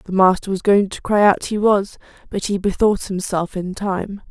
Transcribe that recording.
The master was going to cry out he was, but he bethought himself in time.